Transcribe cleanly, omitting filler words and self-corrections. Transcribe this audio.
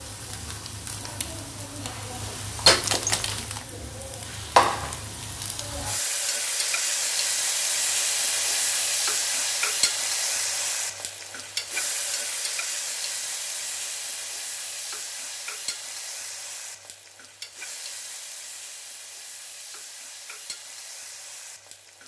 (no speech)